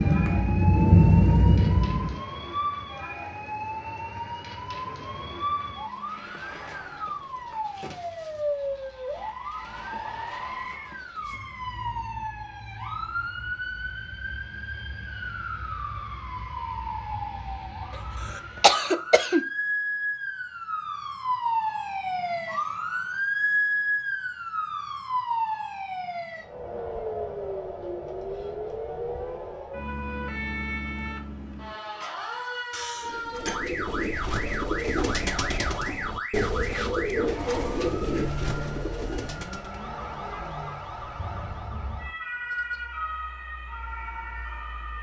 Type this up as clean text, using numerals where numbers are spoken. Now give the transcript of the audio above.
(no speech)